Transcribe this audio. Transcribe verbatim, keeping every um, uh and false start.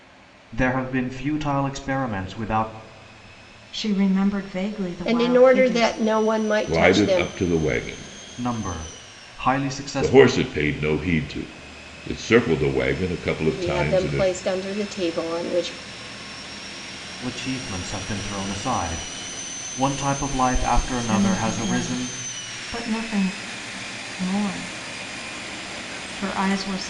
There have been futile experiments without... She remembered vaguely the And in order figures. that no one might touch them. Glided up to the wagon. Number. Highly successful. The horse had paid no heed to. It circled the wagon a couple of he times. Had them placed it... under the table on which... Achievements have been thrown aside. One type of life after another has arisen. But nothing more. Her eyes were